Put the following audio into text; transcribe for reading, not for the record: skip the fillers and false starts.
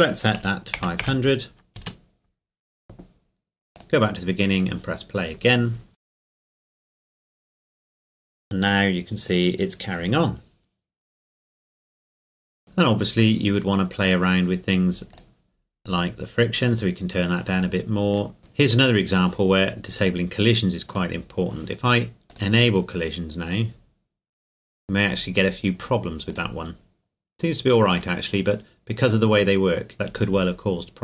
Let's set that to 500. Go back to the beginning and press play again. And now you can see it's carrying on. And obviously you would want to play around with things like the friction, so we can turn that down a bit more. Here's another example where disabling collisions is quite important. If I enable collisions now, you may actually get a few problems with that one. Seems to be alright actually, but because of the way they work, that could well have caused problems.